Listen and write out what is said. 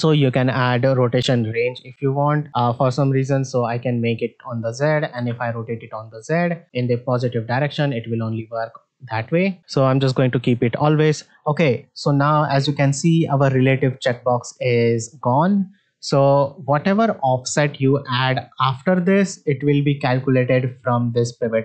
So you can add a rotation range if you want for some reason. So I can make it on the Z, and if I rotate it on the Z in the positive direction, it will only work that way. So I'm just going to keep it always. Okay, so now as you can see, our relative checkbox is gone. So whatever offset you add after this, it will be calculated from this pivot